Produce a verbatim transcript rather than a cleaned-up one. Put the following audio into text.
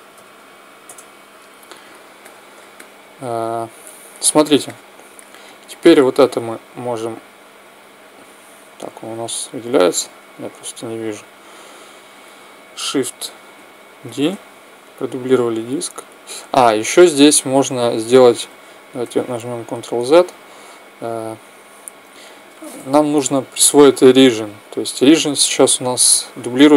Смотрите, теперь вот это мы можем... Так, он у нас выделяется, я просто не вижу. Shift D, продублировали диск. А, еще здесь можно сделать, давайте нажмем контрол зет. Нам нужно присвоить region, то есть region сейчас у нас дублирует